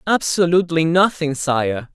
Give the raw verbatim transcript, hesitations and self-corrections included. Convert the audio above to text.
Absolutely nothing, sire.